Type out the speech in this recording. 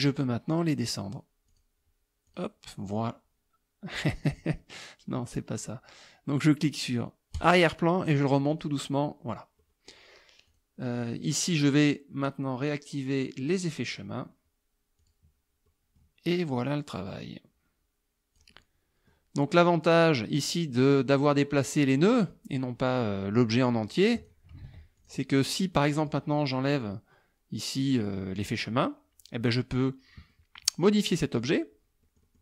Je peux maintenant les descendre. Hop, voilà. Non, c'est pas ça. Donc je clique sur arrière-plan et je remonte tout doucement. Voilà. Ici, je vais maintenant réactiver les effets chemin. Et voilà le travail. Donc l'avantage ici d'avoir déplacé les nœuds et non pas l'objet en entier, c'est que si par exemple maintenant j'enlève ici l'effet chemin, eh ben, je peux modifier cet objet